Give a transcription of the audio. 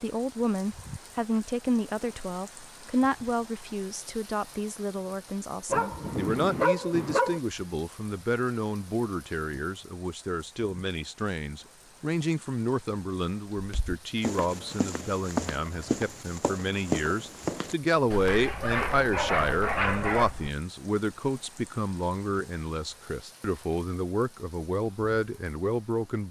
The old woman, having taken the other 12, could not well refuse to adopt these little orphans also. They were not easily distinguishable from the better-known border terriers, of which there are still many strains, ranging from Northumberland, where Mr. T. Robson of Bellingham has kept them for many years, to Galloway and Ayrshire and the Lothians, where their coats become longer and less crisp. Beautiful than the work of a well-bred and well-broken